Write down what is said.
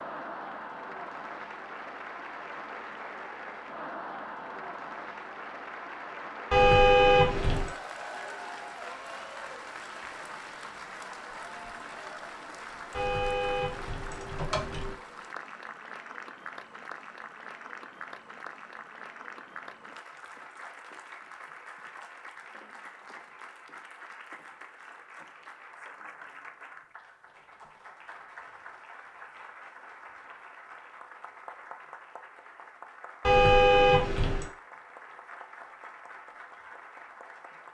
(no speech)